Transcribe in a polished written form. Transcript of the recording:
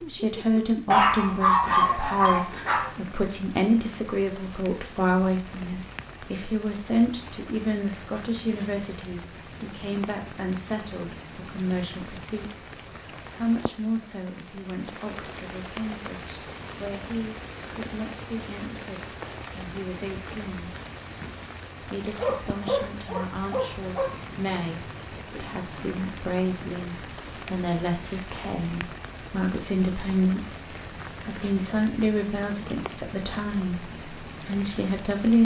She had heard him often boast of his power of putting any disagreeable thought far away from him. If he were sent to even the Scottish universities, he came back unsettled for commercial pursuits. How much more so if he went to Oxford or Cambridge, where he could not be entered till he was 18. Edith's astonishment and her Aunt Shaw's dismay would have been bravely when their letters came. Margaret's independence had been silently rebelled against at the time, and she had doubly